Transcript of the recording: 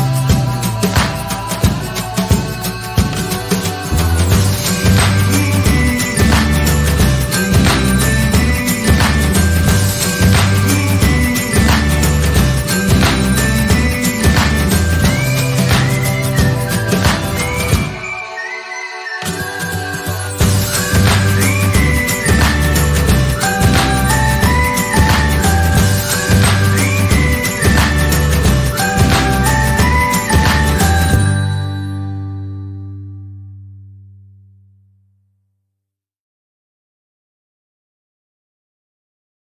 (no speech)